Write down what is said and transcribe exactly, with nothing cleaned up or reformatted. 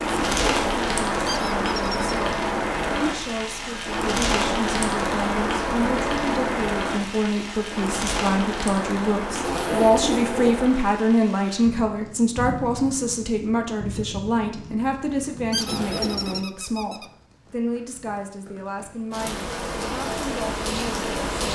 For pieces, blanket, tawdry looks. The walls should be free from pattern and light and colour, since dark walls necessitate much artificial light and have the disadvantage of making a room look small. Thinly disguised as the Alaskan mine.